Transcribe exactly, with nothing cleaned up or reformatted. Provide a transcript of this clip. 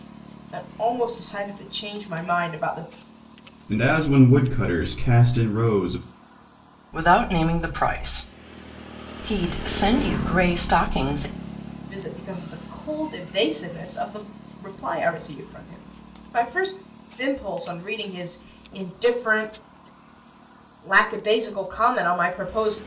and almost decided to change my mind about the... And as when woodcutters cast in rows of... Without naming the price, he'd send you gray stockings... visit because of the cold evasiveness of the reply I received from him. My first impulse on reading his indifferent, lackadaisical comment on my proposed